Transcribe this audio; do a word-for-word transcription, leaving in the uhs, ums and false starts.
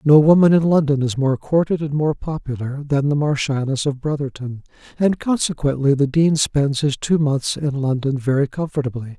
No woman in London is more courted and more popular than the Marchioness of Brotherton, and consequently the Dean spends his two months in London very comfortably.